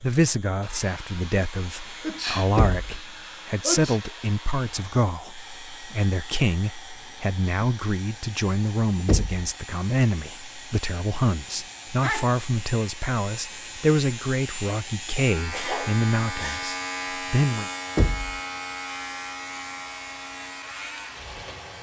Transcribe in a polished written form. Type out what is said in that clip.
The Visigoths, after the death of Alaric, had settled in parts of Gaul, and their king had now agreed to join the Romans against the common enemy, the terrible Huns. Not far from Attila's palace there was a great rocky cave in the mountains. Then